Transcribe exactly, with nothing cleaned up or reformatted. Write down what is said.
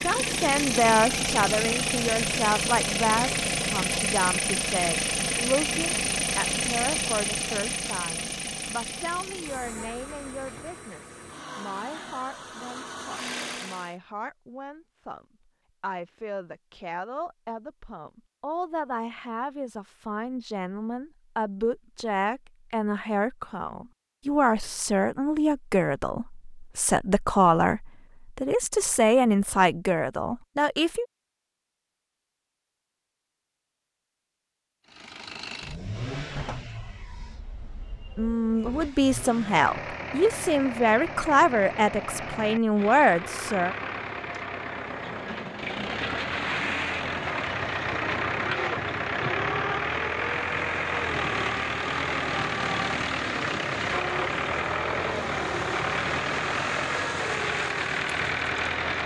Don't stand there shuddering to yourself like that, Humpty Dumpty said, looking at her for the first time. But tell me your name and your business. My heart went thump, my heart went thump. I filled the kettle at the pump. All that I have is a fine gentleman, a bootjack, and a hair comb. You are certainly a girdle, said the caller. That is to say, an inside girdle. Now if you mm, would be some help. You seem very clever at explaining words, sir.